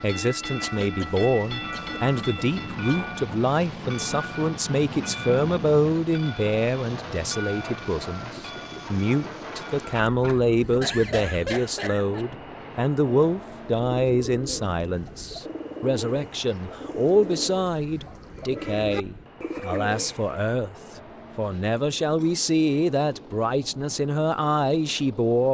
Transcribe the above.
existence may be born, and the deep root of life and sufferance make its firm abode in bare and desolated bosoms. Mute the camel labors with their heaviest load, and the wolf dies in silence. Resurrection, all beside, decay. Alas for earth, for never shall we see that brightness in her eye she bore